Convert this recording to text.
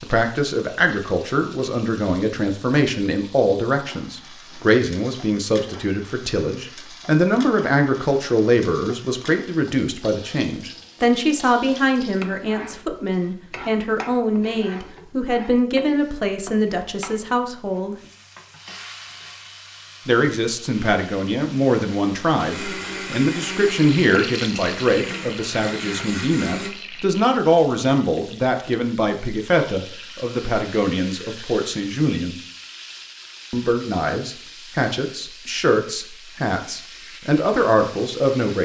The practice of agriculture was undergoing a transformation in all directions. Grazing was being substituted for tillage, and the number of agricultural laborers was greatly reduced by the change. Then she saw behind him her aunt's footman and her own maid, who had been given a place in the Duchess's household. There exists in Patagonia more than one tribe, and the description here given by Drake of the savages whom he met does not at all resemble that given by Pigafetta of the Patagonians of Port St. Julien. Knives, hatchets, shirts, hats, and other articles of no great